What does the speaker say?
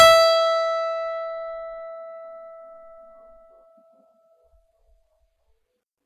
(no speech)